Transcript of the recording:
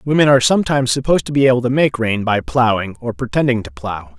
Women are sometimes supposed to be able to make rain by plowing or pretending to plow.